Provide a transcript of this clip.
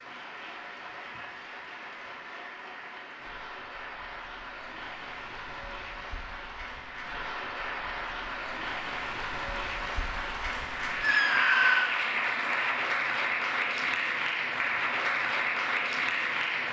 (no speech)